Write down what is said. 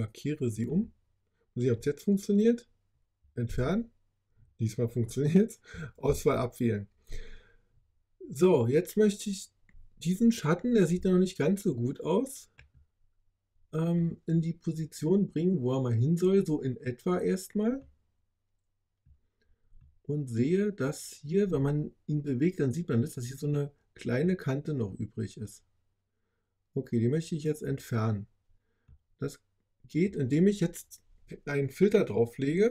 Markiere sie um. Und sie hat jetzt funktioniert. Entfernen. Diesmal funktioniert es. Auswahl abwählen. So, jetzt möchte ich diesen Schatten, der sieht ja noch nicht ganz so gut aus, in die Position bringen, wo er mal hin soll, so in etwa erstmal. Und sehe, dass hier, wenn man ihn bewegt, dann sieht man das, dass hier so eine kleine Kante noch übrig ist. Okay, die möchte ich jetzt entfernen. Das geht, indem ich jetzt einen Filter drauf lege.